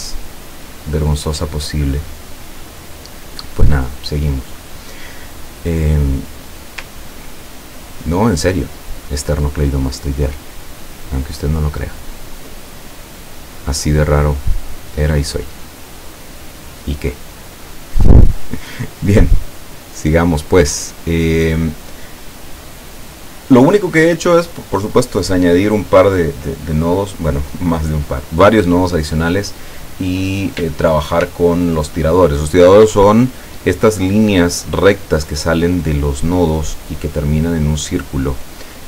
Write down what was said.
vergonzosa posible. Pues nada, seguimos. No, en serio, esternocleidomastoideal, aunque usted no lo crea. Así de raro era y soy. ¿Y qué? Bien, sigamos pues. Lo único que he hecho es, por supuesto, es añadir un par de nodos, bueno, más de un par, varios nodos adicionales y trabajar con los tiradores. Los tiradores son estas líneas rectas que salen de los nodos y que terminan en un círculo.